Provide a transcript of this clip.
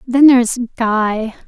Then there's Guy.